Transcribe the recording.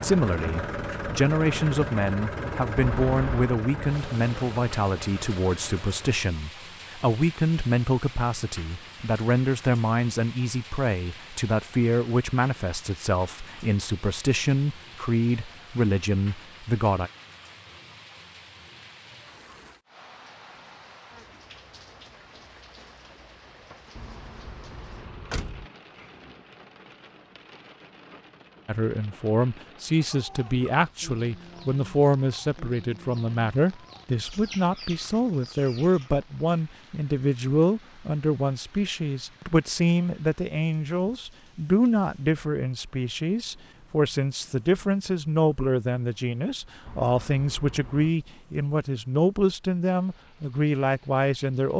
Similarly, generations of men have been born with a weakened mental vitality towards superstition, a weakened mental capacity that renders their minds an easy prey to that fear which manifests itself in superstition, creed, religion, the God. Matter and form ceases to be actually when the form is separated from the matter. This would not be so if there were but one individual under one species. It would seem that the angels do not differ in species, for since the difference is nobler than the genus, all things which agree in what is noblest in them agree likewise in their